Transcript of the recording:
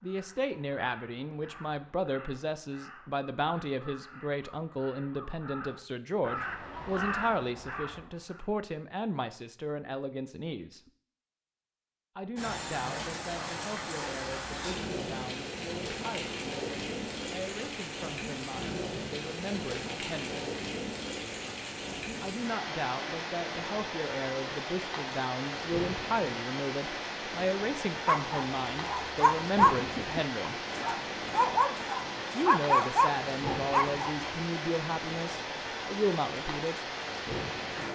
The estate near Aberdeen, which my brother possesses by the bounty of his great-uncle independent of Sir George, was entirely sufficient to support him and my sister in elegance and ease. I do not doubt that the healthier air of the Bristol Downs will entirely aeration from her mind the remembrance of tenderness. I do not doubt that the healthier air of the Bristol Downs will entirely remove it by erasing from her mind the remembrance of Henry. You know the sad end of all Leslie's connubial happiness. I will not repeat it.